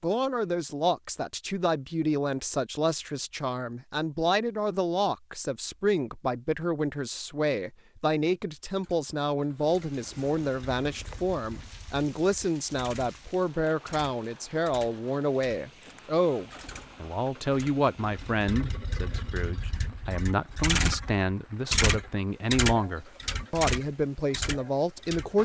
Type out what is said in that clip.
Gone are those locks that to thy beauty lent such lustrous charm, and blinded are the locks of spring by bitter winter's sway. Thy naked temples now in baldness mourn their vanished form, and glistens now that poor bare crown, its hair all worn away. Oh. Well, I'll tell you what, my friend, said Scrooge. I am not going to stand this sort of thing any longer. The body had been placed in the vault in accordance